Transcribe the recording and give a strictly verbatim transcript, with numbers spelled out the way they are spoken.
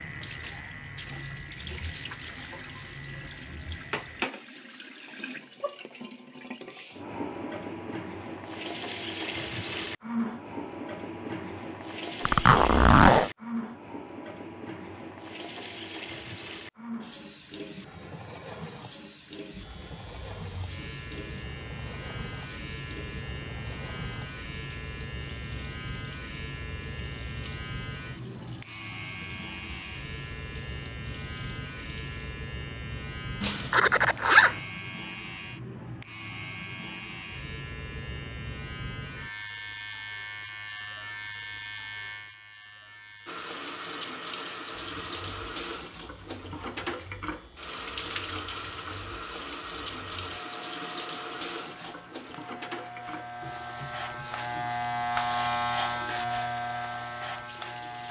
(no speech)